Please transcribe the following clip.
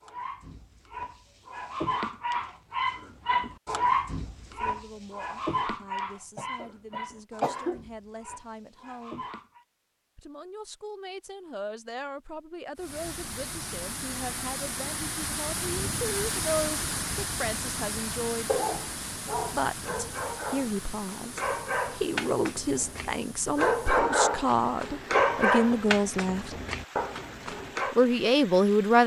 A little more. I was society than Mrs. Ghoster and had less time at home. But among your schoolmates and hers, there are probably other relative witnesses who have had advantages over you too, those that Francis has enjoyed. But, here he paused. He wrote his thanks on a postcard. Again the girls laughed. Were he able, he would rather